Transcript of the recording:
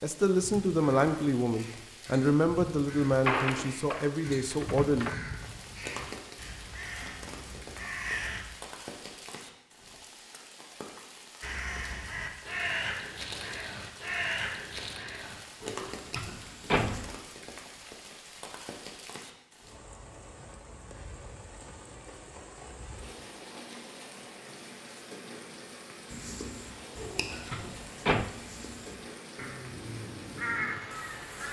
Esther listened to the melancholy woman and remembered the little man whom she saw every day so orderly.